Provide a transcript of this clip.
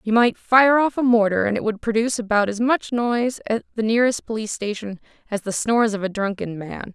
You might fire off a mortar and it would produce about as much noise at the nearest police station as the snores of a drunken man.